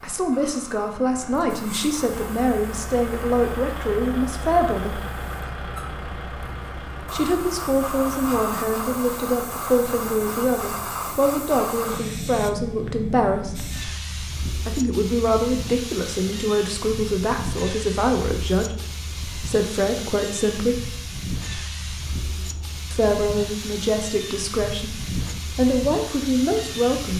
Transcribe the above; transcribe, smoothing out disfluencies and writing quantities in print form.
I saw Mrs. Garth last night, and she said that Mary was staying at Lowick Rectory with Miss Fairbrother. She took the scorefuls in one hand and lifted up the forefinger with the other, while the dog wrinkled his brows and looked embarrassed. I think it would be rather ridiculous in me to own scruples of that sort as if I were a judge, said Fred quite simply. Fairbrother with majestic discretion, and a wife would be most welcome